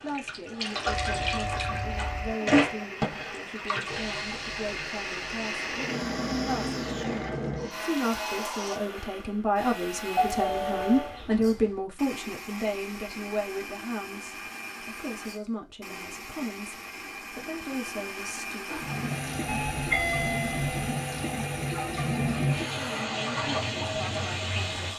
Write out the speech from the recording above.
Last year, when it was very extremely happy to be enthroned at the great family castle. Soon after this, they were overtaken by others who were returning home, and who had been more fortunate than they in getting away with the hounds. Of course, he was much in the House of Commons, but that also was stupid.